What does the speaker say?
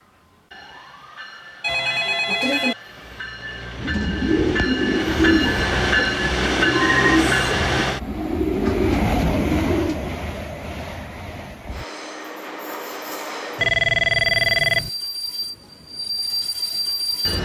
(no speech)